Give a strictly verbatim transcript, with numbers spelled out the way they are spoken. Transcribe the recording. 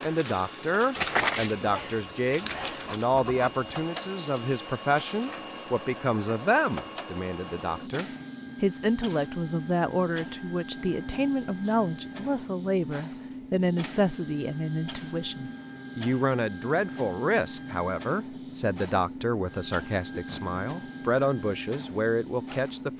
and the doctor, and the doctor's gig, and all the opportunities of his profession? What becomes of them? Demanded the doctor. His intellect was of that order to which the attainment of knowledge is less a labor than a necessity and an intuition. You run a dreadful risk, however, said the doctor with a sarcastic smile. Bread on bushes, where it will catch the